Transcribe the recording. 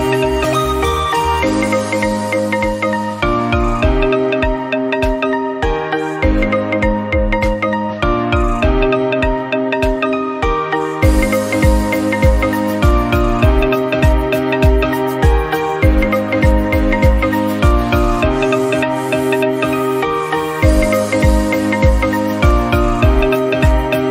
(no speech)